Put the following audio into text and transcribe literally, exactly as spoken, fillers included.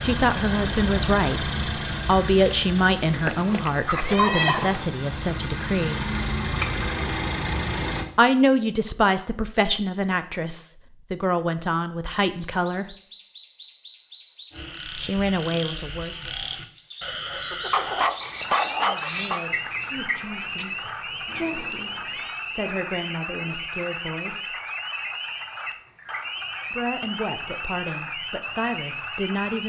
She thought her husband was right, albeit she might in her own heart deplore the necessity of such a decree. "I know you despise the profession of an actress," the girl went on with heightened color. She ran away with a word. "Oh, Jessie, Jessie," said her grandmother in a scared voice. Bret and wept at parting, but Silas did not even